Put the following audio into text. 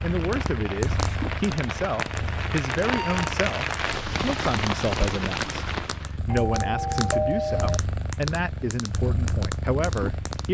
And the worst of it is, he himself, his very own self, looks on himself as a menace. No one asks him to do so, and that is an important point. However,